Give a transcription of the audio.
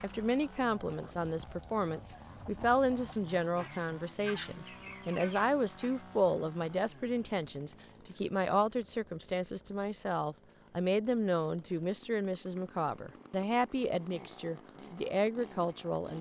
After many compliments on this performance, we fell into some general conversation, and as I was too full of my desperate intentions to keep my altered circumstances to myself, I made them known to Mr. and Mrs. Micawber. The happy admixture of the agricultural and